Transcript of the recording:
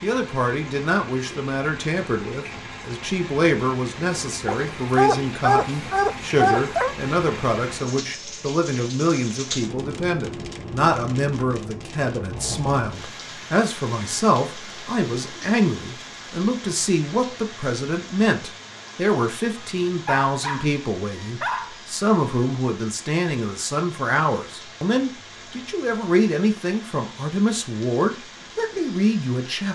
The other party did not wish the matter tampered with, as cheap labor was necessary for raising cotton, sugar, and other products on which the living of millions of people depended. Not a member of the cabinet smiled. As for myself, I was angry and looked to see what the president meant. There were 15,000 people waiting, some of whom had been standing in the sun for hours. "Woman, did you ever read anything from Artemus Ward? Let me read you a chapter